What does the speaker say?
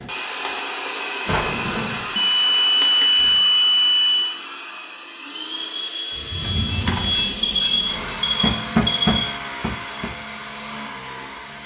(no speech)